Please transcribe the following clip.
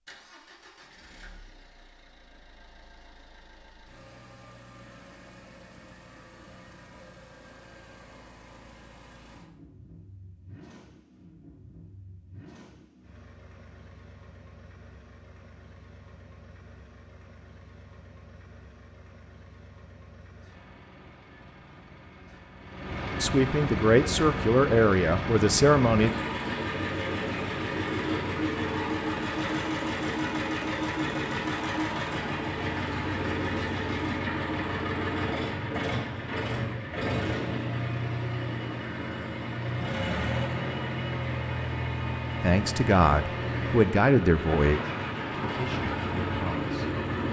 Sweeping the great circular area where the ceremony thanks to God, who had guided their voyage.